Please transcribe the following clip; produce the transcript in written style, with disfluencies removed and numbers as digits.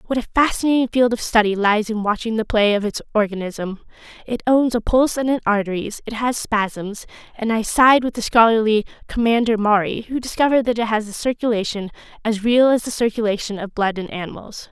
What a fascinating field of study lies in watching the play of its organism. It owns a pulse and an arteries, it has spasms, and I side with the scholarly Commander Maury, who discovered that it has a circulation as real as the circulation of blood in animals.